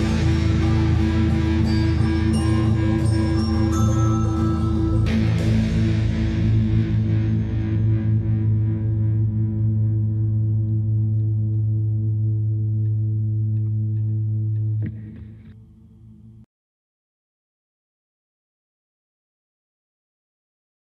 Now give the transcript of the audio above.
(no speech)